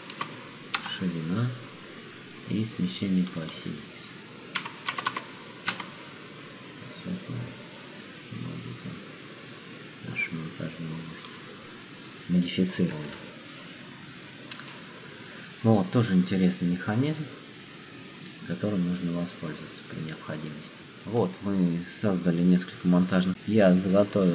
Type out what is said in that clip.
ширина и смещение по оси X. Нашу монтажную область модифицируем. Вот, тоже интересный механизм, которым нужно воспользоваться при необходимости. Вот, мы создали несколько монтажных. Я заготовил